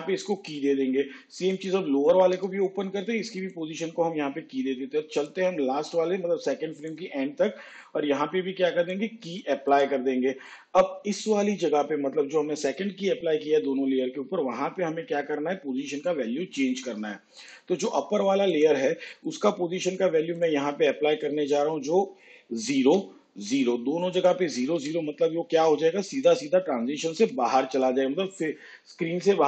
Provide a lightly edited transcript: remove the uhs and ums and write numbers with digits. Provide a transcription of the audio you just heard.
पे इसको की दे देंगे। सेम चीज अब लोअर वाले को भी ओपन करते हैं, इसकी भी पोजीशन को हम यहाँ पे की दे देते हैं। चलते हैं हम लास्ट वाले मतलब सेकंड फ्रेम की एंड तक और यहाँ पे भी क्या कर देंगे, की अप्लाई कर देंगे। अब इस वाली जगह पे मतलब जो हमने सेकंड की अप्लाई किया है दोनों लेयर के ऊपर, वहां पे हमें क्या करना है, पोजीशन का वैल्यू चेंज करना है। तो जो अपर वाला लेयर है उसका पोजीशन का वैल्यू मैं यहाँ पे अप्लाई करने जा रहा हूँ जो 0 0, दोनों जगह पे 0 0 मतलब वो क्या हो जाएगा, सीधा सीधा ट्रांजिशन से बाहर चला जाएगा, मतलब स्क्रीन से